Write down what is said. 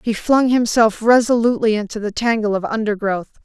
He flung himself resolutely into the tangle of undergrowth,